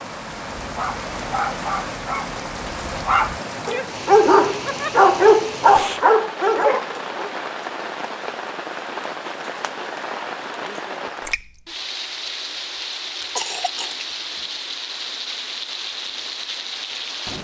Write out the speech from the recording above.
(no speech)